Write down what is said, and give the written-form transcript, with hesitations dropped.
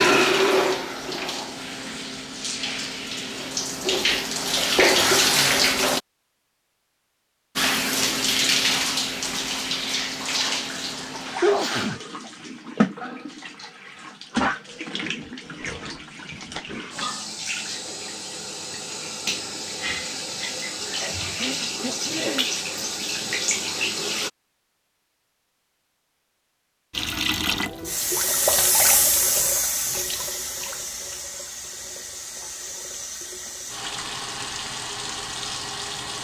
(no speech)